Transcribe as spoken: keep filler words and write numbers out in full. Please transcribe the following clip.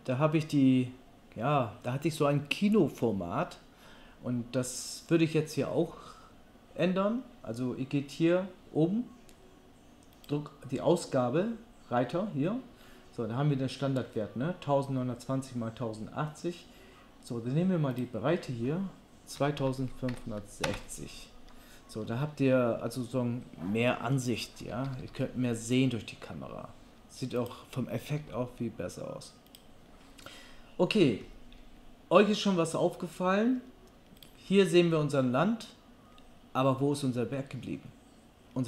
Da habe ich die, ja, da hatte ich so ein Kinoformat und das würde ich jetzt hier auch ändern. Also ihr geht hier oben, drückt die Ausgabe, Reiter hier. So, da haben wir den Standardwert, ne? neunzehnhundertzwanzig mal tausendachtzig. So, dann nehmen wir mal die Breite hier, zweitausendfünfhundertsechzig. So, da habt ihr also so mehr Ansicht, ja. Ihr könnt mehr sehen durch die Kamera. Sieht auch vom Effekt auch viel besser aus. Okay, euch ist schon was aufgefallen. Hier sehen wir unser Land, aber wo ist unser Berg geblieben?